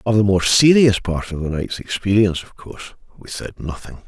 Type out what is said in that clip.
Of the more serious part of the night's experience, of course, we said nothing.